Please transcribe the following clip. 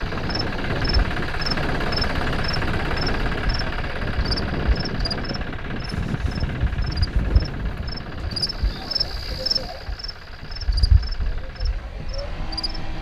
(no speech)